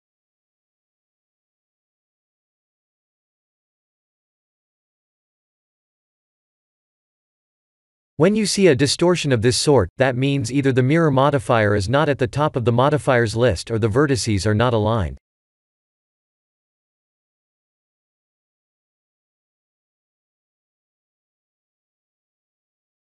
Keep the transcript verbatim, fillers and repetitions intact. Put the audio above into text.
When you see a distortion of this sort, that means either the mirror modifier is not at the top of the modifiers list or the vertices are not aligned.